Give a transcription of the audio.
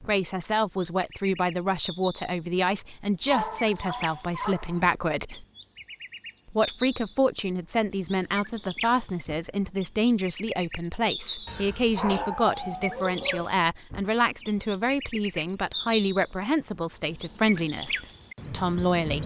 Grace herself was wet through by the rush of water over the ice and just saved herself by slipping backward. What freak of fortune had sent these men out of the fastnesses into this dangerously open place? He occasionally forgot his deferential air and relaxed into a very pleasing but highly reprehensible state of friendliness. Tom loyally,